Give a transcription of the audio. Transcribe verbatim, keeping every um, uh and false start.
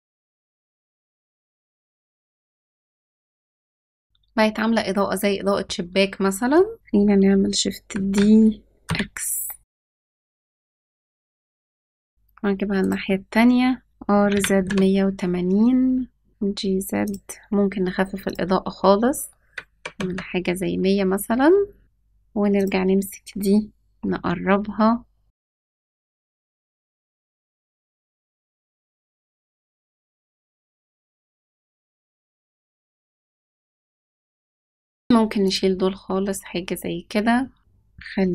بقت عاملة إضاءة زي إضاءة شباك مثلا. خلينا نعمل شيفت دي اكس وهنجيبها الناحية التانية. ار زد مية وتمانين، جي زد ممكن نخفف الإضاءة خالص من حاجة زي مية مثلا، ونرجع نمسك دي نقربها ممكن نشيل دول خالص حاجة زي كده. خلي